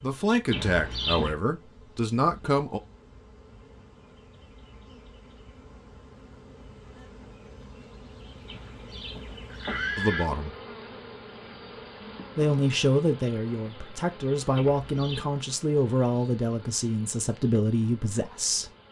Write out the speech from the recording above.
The flank attack, however, does not come... the bottom. They only show that they are your protectors by walking unconsciously over all the delicacy and susceptibility you possess.